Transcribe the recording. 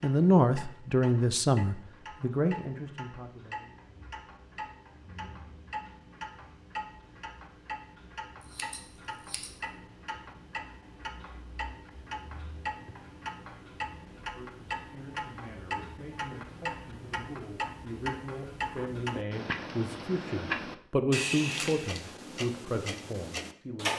In the north, during this summer, the great interest in population. The original family name was Fushi, but was soon shortened to its present form.